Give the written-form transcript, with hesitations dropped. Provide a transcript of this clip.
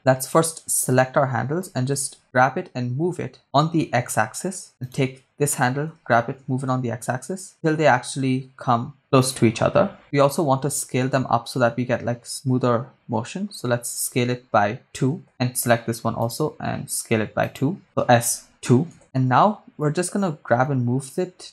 Let's first select our handles and just grab it and move it on the x-axis. And take this handle, grab it, move it on the x-axis till they actually come close to each other. We also want to scale them up so that we get like smoother motion. So let's scale it by 2 and select this one also and scale it by 2. So S2. And now we're just going to grab and move it